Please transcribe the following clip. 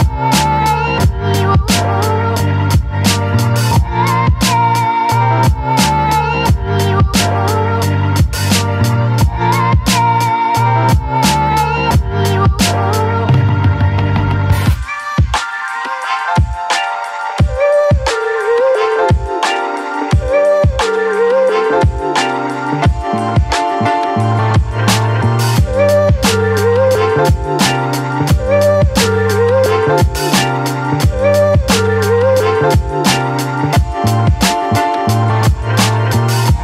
(no speech)